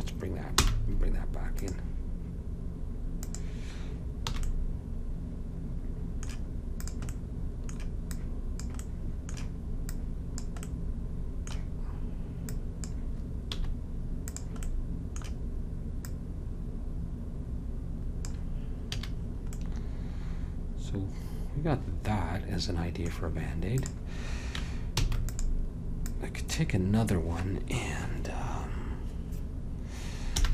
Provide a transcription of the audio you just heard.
Let's bring that back in. So we got that as an idea for a Band-Aid. I could take another one and